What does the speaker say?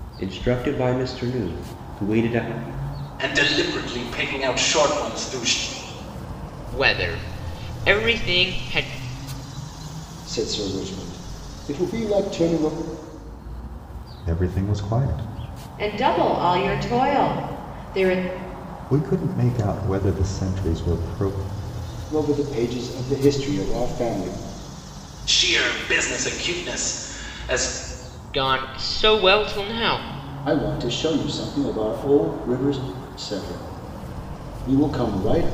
Instructed by Mr. Noon, who waited out. And deliberately picking out short ones through weather. Everything had... said Sir Richmond. It will be like turning up... Everything was quiet. And double all your toil. We couldn't make out whether the sentries were over the pages of the history of our family. Sheer business acuteness has gone so well till now. I want to show you something of our old rivers, etc. We will come right